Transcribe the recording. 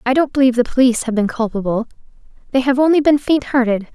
I don't believe the police have been culpable. They have only been faint-hearted.